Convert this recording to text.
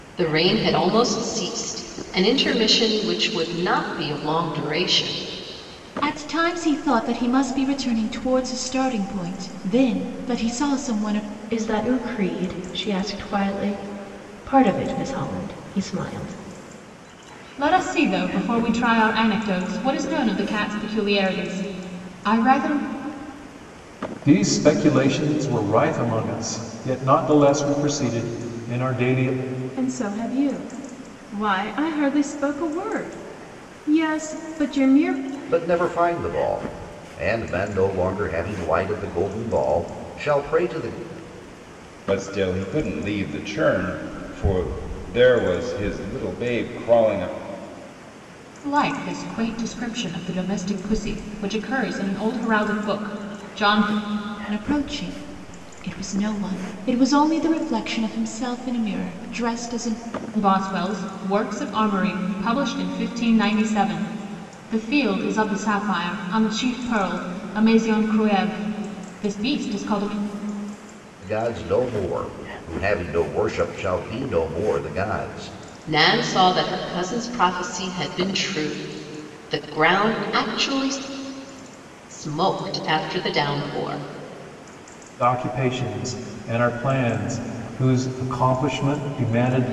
The rain had almost ceased, an intermission which would not be of long duration. At times he thought that he must be returning towards the starting point. Then, that he saw someone... "Is that your creed?" she asked quietly. "Part of it, Miss Holland." He smiled. "Let us see, though, before we try our anecdotes, what is known of the cat's peculiarities. I reckon..." These speculations were rife among us, yet not the less we proceeded in our daily... "And so have you. Why, I hardly spoke a word. Yes, but your mere..." "But never find the ball, and men no longer having light of the golden ball, shall pray to the..." But still he couldn't leave the churn, for there was his little babe crawling up. Like this quaint description of the domestic pussy, which occurs in an old heraldic book, John... And approaching, it was no one. It was only the reflection of himself in a mirror, dressed as in... Boswell's Works of Armory, published in 1597. The field is of the sapphire, on the chief pearl, a maison crueve. This beast is called a... "Gods no more, who having no worship shall be no more the gods." Nan saw that her cousin's prophecy had been true. The ground actually smoked after the downpour. Occupations and our plans, whose accomplishment demanded